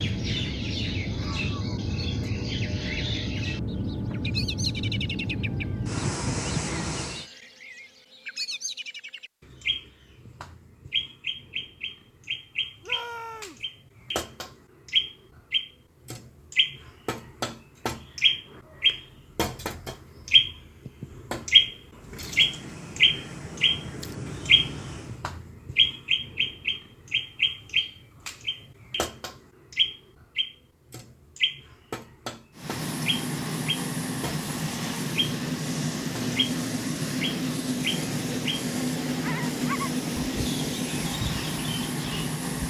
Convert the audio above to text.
(no speech)